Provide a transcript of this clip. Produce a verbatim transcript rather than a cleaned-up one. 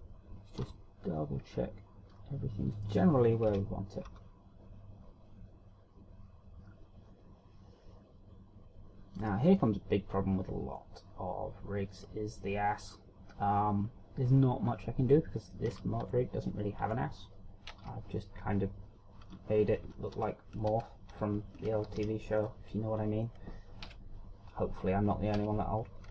Let's just double check everything's generally where we want it. Now here comes a big problem with a lot of rigs, is the ass. Um, there's not much I can do because this mod rig doesn't really have an ass. I've just kind of made it look like Morph from the old T V show, if you know what I mean. Hopefully I'm not the only one that'll